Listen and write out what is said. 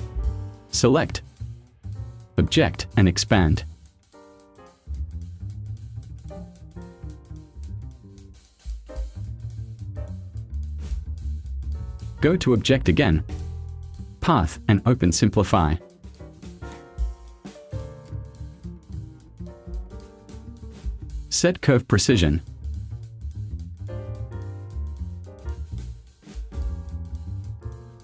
Select Object and expand. Go to Object again, Path, and open Simplify. Set Curve Precision.